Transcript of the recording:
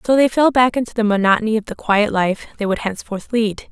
Though they fell back into the monotony of the quiet life they would henceforth lead.